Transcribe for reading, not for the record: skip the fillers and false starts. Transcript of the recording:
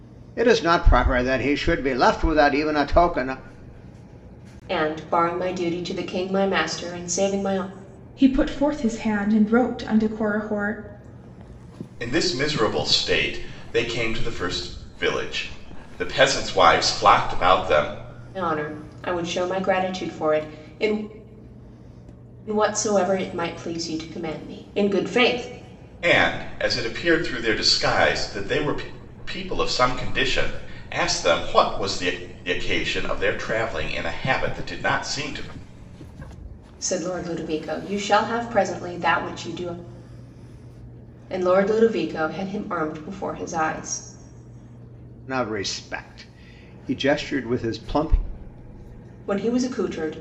It is not proper that he should be left without even a token. And, barring my duty to the king my master, and saving my own, he put forth his hand and wrote unto Korihor. In this miserable state they came to the first village. The peasants' wives flocked about them. In honor, I would show my gratitude for it, in whatsoever it might please you to command me, in good faith. And, as it appeared through their disguise that they were people of some condition, asked them what was the occasion of their traveling in a habit that did not seem to. Said Lord Ludovico, you shall have presently that which you do. And Lord Ludovico had him armed before his eyes. Of respect. He gestured with his plump. When he was accoutred,